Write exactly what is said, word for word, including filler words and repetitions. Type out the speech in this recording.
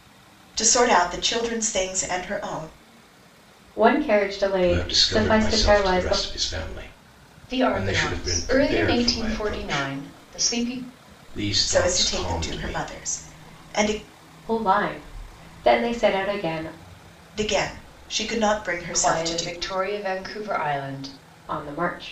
to sort out the children's things and her own. One carriage delayed sufficed to paralyze the rest of his family. The Argonauts. Early in eighteen forty-nine, the sleepy... These so as to take them to her mother's. And a whole line. Then they set out again. Again, she could not bring herself to do Victoria, Vancouver Island on the march.